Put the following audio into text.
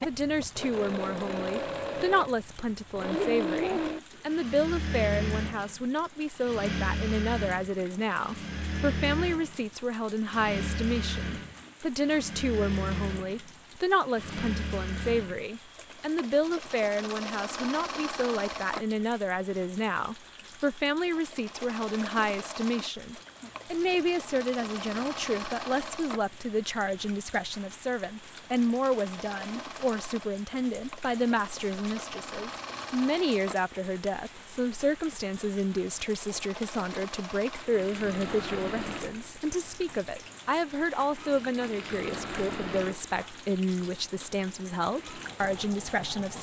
The dinners too were more homely, though not less plentiful and savory, and the bill of fare in one house would not be so like that in another as it is now, for family receipts were held in high estimation. The dinners too were more homely, though not less plentiful and savory, and the bill of fare in one house would not be so like that in another as it is now, for family receipts were held in high estimation. It may be asserted as a general truth that less was left to the charge and discretion of servants, and more was done, or superintended, by the masters and mistresses. Many years after her death, some circumstances induced her sister Cassandra to break through her habitual reticence, and to speak of it. I have heard also of another curious proof of the respect in which this stance was held, charge and discretion of